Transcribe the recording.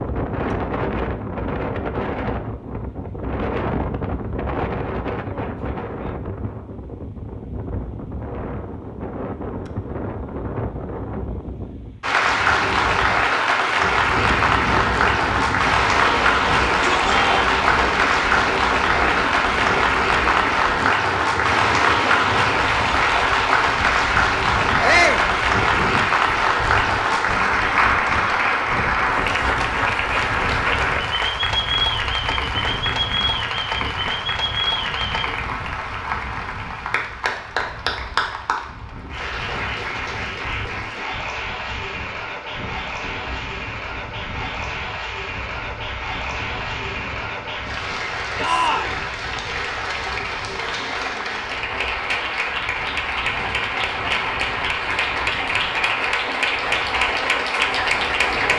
(no speech)